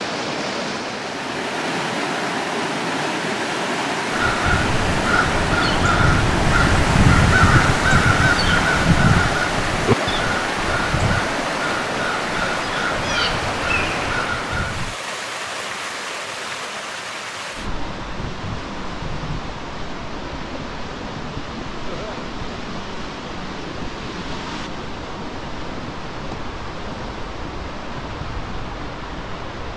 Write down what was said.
(no speech)